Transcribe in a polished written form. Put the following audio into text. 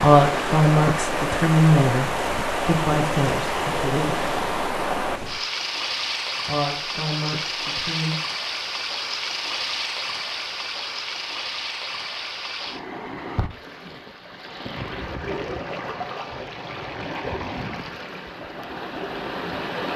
by Mark's determined manner, took my fingers to leave. By Mark's determined...